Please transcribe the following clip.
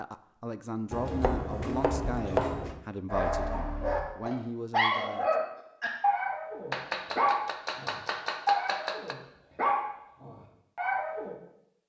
Alexandrovna Oblonskaya had invited him when he was over there.